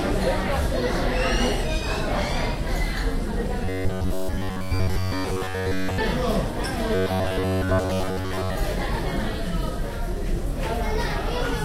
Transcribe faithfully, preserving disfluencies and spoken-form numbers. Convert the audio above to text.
(no speech)